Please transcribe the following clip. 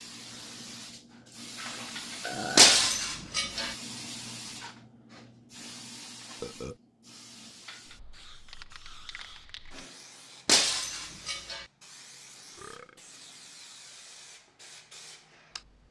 (no speech)